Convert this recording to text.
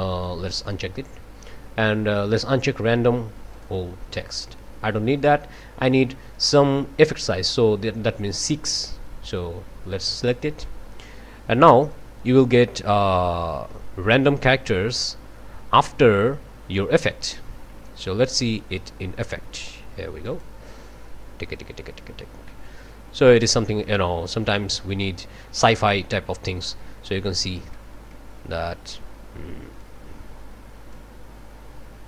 let's uncheck it, and let's uncheck random whole text. I don't need that. I need some effect size, so that means 6. So let's select it, and now you will get random characters after your effect. So let's see it in effect. Here we go. Tick. So it is something, you know, sometimes we need sci-fi type of things, so you can see that